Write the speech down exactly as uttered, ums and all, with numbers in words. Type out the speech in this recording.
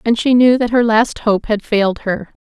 and she knew that her last hope had failed her.